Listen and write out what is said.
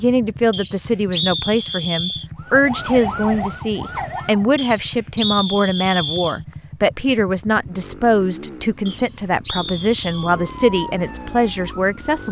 beginning to feel that the city was no place for him, urged his going to sea, and would have shipped him on board a man of war. But Peter was not disposed to consent to that proposition while the city and its pleasures were accessible